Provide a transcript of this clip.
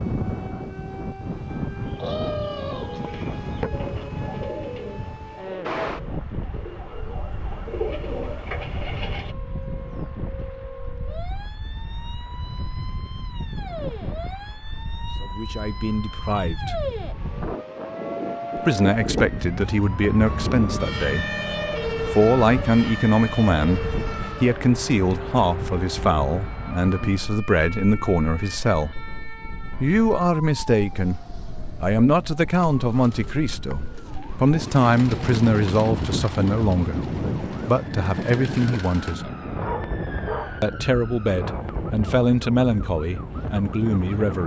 Of which I've been deprived. The prisoner expected that he would be at no expense that day, for, like an economical man, he had concealed half of his fowl and a piece of the bread in the corner of his cell. "You are mistaken. I am not the Count of Monte Cristo." From this time the prisoner resolved to suffer no longer, but to have everything he wanted. That terrible bed, and fell into melancholy and gloomy reverie.